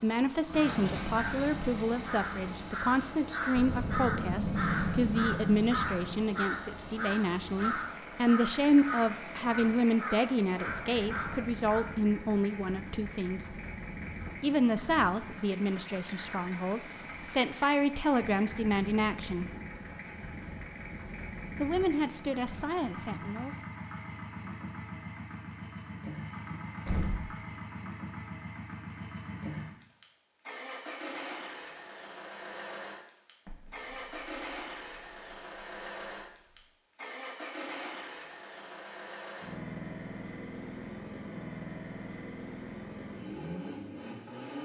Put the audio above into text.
Manifestations of popular approval of suffrage, the constant stream of protests to the administration against 60-day nationally, and the shame of having women begging at its gates could result in only one of two things. Even the South, the administration's stronghold, sent fiery telegrams demanding action. The women had stood as silent sentinels.